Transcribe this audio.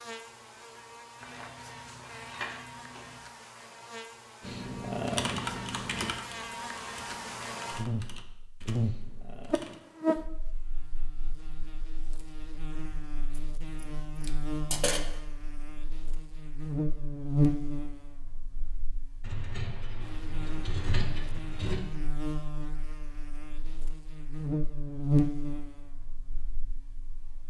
(no speech)